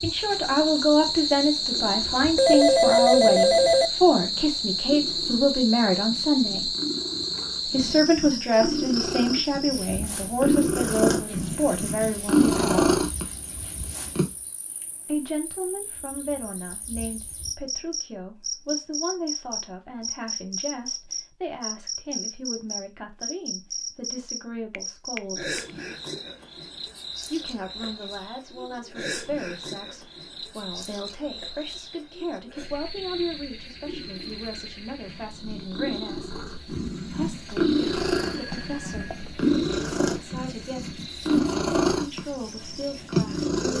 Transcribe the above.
In short, I will go up to Venice to buy fine things for our wedding. For, kiss me, Kate, we will be married on Sunday. His servant was dressed in the same shabby way, and the horses they rode were the sport of everyone who passed. A gentleman from Verona, named Petruchio, was the one they thought of, and, half in jest, they asked him if he would marry Catherine, the disagreeable scold. You cannot run the lads, while as for the fairy sex, well, they'll take precious good care to keep well beyond your reach, especially if you wear such another fascinating ring as... Possibly, the professor, so excited yet control the field glass.